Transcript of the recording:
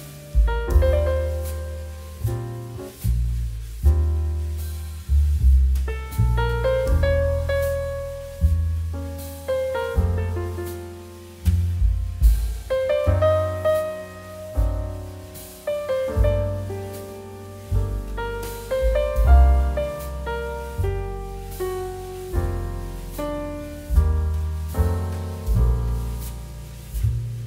(no speech)